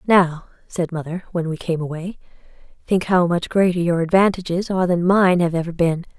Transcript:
"Now," said Mother, when we came away, "think how much greater your advantages are than mine have ever been.